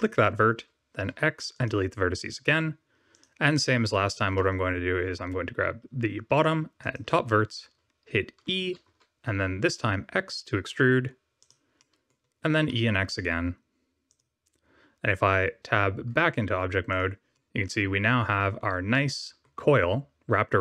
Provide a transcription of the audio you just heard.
click that vert, then X, and delete the vertices again. And same as last time, what I'm going to do is I'm going to grab the bottom and top verts, hit E, and then this time X to extrude, and then E and X again. And if I tab back into object mode, you can see we now have our nice coil wrapped around